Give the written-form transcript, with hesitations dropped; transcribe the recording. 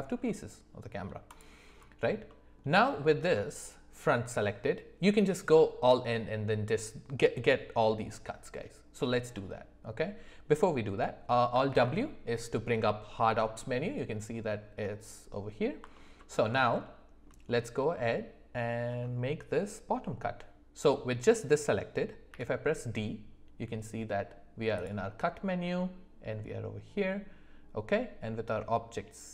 two pieces of the camera, right? Now with this front selected, you can just go all in and then just get all these cuts, guys. So let's do that, okay? Before we do that, Alt W is to bring up hard ops menu. You can see that it's over here. So now let's go ahead and make this bottom cut. So with just this selected, if I press D, you can see that we are in our cut menu and we are over here, okay? And with our objects